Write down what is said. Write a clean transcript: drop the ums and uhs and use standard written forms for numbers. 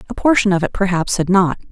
A portion of it perhaps had not.